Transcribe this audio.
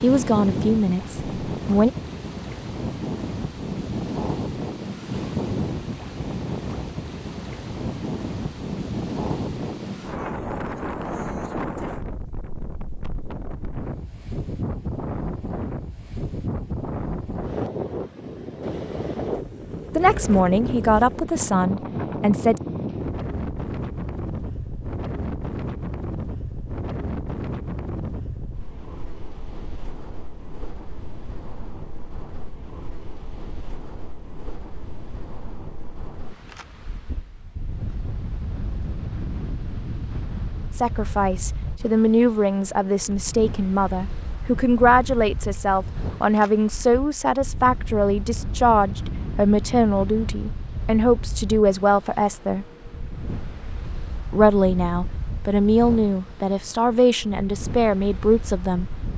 He was gone a few minutes, and when the next morning he got up with the sun and said, sacrifice to the maneuverings of this mistaken mother, who congratulates herself on having so satisfactorily discharged her maternal duty, and hopes to do as well for Esther. Ruddily now, but Emile knew that if starvation and despair made brutes of them,